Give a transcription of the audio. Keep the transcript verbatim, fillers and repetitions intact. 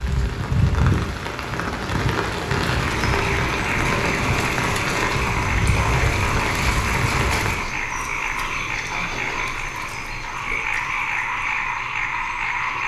(no speech)